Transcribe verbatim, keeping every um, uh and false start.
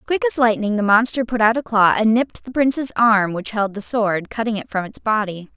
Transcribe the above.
Quick as lightning, the monster put out a claw and nipped the prince's arm, which held the sword, cutting it from its body.